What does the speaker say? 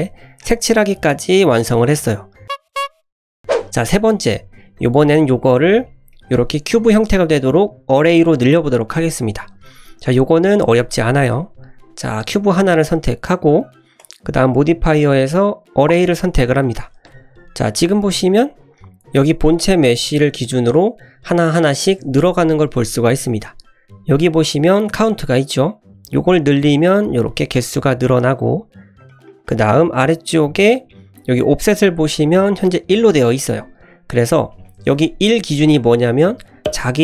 색칠하기까지 완성을 했어요. 자, 세 번째, 이번에는 요거를 이렇게 큐브 형태가 되도록 어레이로 늘려보도록 하겠습니다. 자, 요거는 어렵지 않아요. 자, 큐브 하나를 선택하고 그 다음 모디파이어에서 어레이를 선택을 합니다. 자, 지금 보시면 여기 본체 메쉬를 기준으로 하나하나씩 늘어가는 걸 볼 수가 있습니다. 여기 보시면 카운트가 있죠. 요걸 늘리면 이렇게 개수가 늘어나고, 그 다음 아래쪽에 여기 옵셋을 보시면 현재 1로 되어 있어요. 그래서 여기 1 기준이 뭐냐면 자기